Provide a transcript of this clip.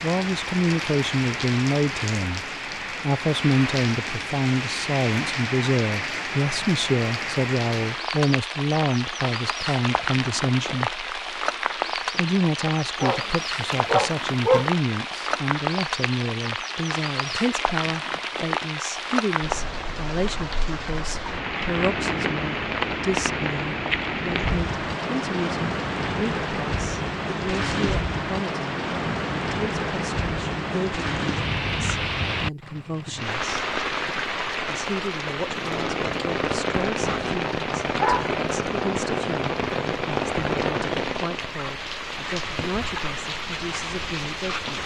While this communication was being made to him, Athos maintained a profound silence and reserve. "Yes, monsieur," said Raoul, almost alarmed by this kind condescension. "I do not ask you to put yourself to such inconvenience, and a letter merely." "These are intense power, faintness, giddiness, dilation of pupils, paroxysmal dyspnea, rapid, intermittent, weak-pulse, nausea and vomiting, intense prostration, vertigo, and convulsions." As he did in the watchwords were filled with strong subfusions and attacks against a few, as they identical white cold, a drop of nitric acid produces a brilliant red